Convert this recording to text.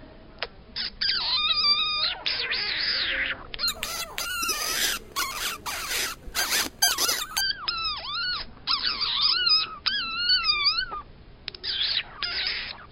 (no speech)